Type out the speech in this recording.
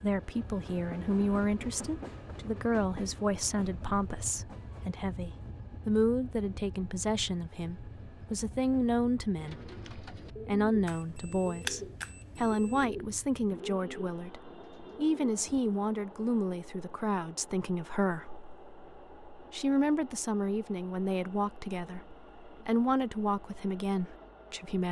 "There are people here in whom you are interested?" To the girl, his voice sounded pompous and heavy. The mood that had taken possession of him was a thing known to men and unknown to boys. Helen White was thinking of George Willard, even as he wandered gloomily through the crowds thinking of her. She remembered the summer evening when they had walked together, and wanted to walk with him again, if he met